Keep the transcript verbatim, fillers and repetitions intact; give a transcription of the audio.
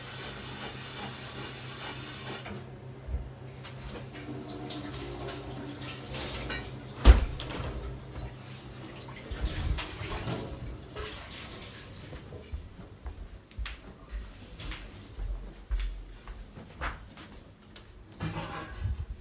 (no speech)